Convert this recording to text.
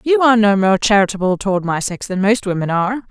You are no more charitable toward my sex than most women are.